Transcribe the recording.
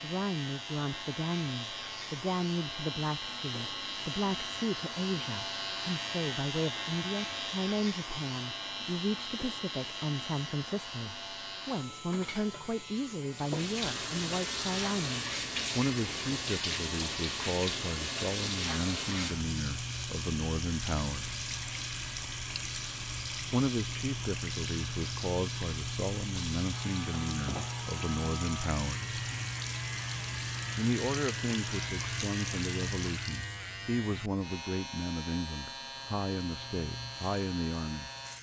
The Rhine moved on to the Danube to the Black Sea to Asia, and so by way of India, China, and Japan, you reach the Pacific and San Francisco, whence one returns quite easily by New York and the White Star Line. One of his chief difficulties was caused by the sullen and menacing demeanor of the Northern powers. In the order of things which had sprung from the Revolution, he was one of the great men of England, high in the state, high in the army,